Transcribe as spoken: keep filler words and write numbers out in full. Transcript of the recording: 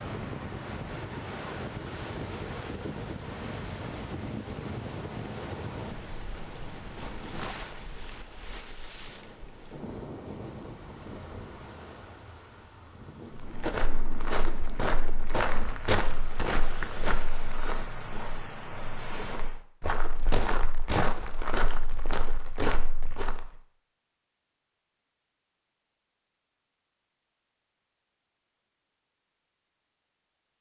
(no speech)